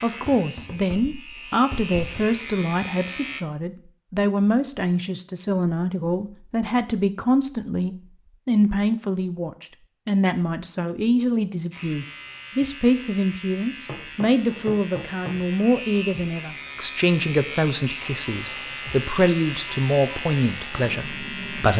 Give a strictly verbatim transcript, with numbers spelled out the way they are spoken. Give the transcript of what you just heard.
Of course, then, after their first delight had subsided, they were most anxious to sell an article that had to be constantly and painfully watched, and that might so easily disappear. This piece of impudence made the fool of a cardinal more eager than ever. Exchanging a thousand kisses, the prelude to more poignant pleasure. But